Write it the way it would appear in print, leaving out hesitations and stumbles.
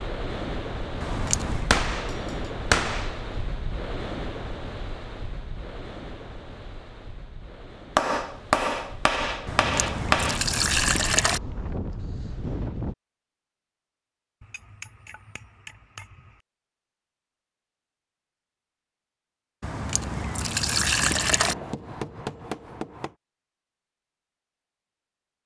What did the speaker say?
(no speech)